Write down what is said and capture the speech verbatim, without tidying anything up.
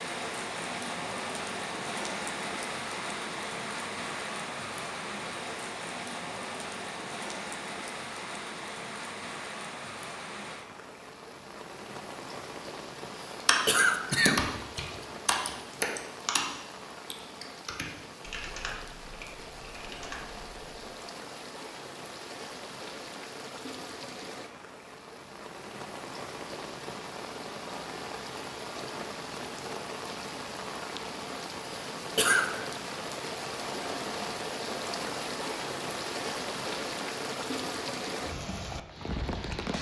(no speech)